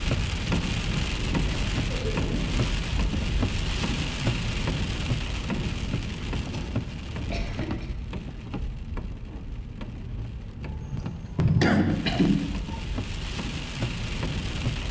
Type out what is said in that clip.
(no speech)